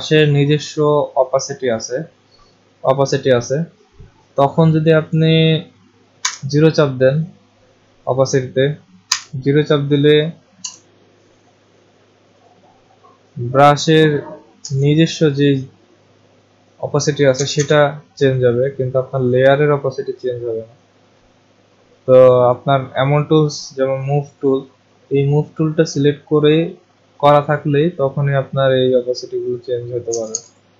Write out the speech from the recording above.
গ্লাসের নিজস্ব অপাসিটি আছে তখন যদি আপনি 0 চাপ দেন অপাসিটিতে 0 চাপ দিলে ব্রাশের নিজস্ব যে অপাসিটি আছে সেটা চেঞ্জ হবে কিন্তু আপনার লেয়ারের অপাসিটি চেঞ্জ হবে না তো আপনার এমন টুলস যেমন মুভ টুল এই মুভ টুলটা সিলেক্ট করে করা থাকলে তখনই আপনার এই অপাসিটি গুলো চেঞ্জ হতে পারে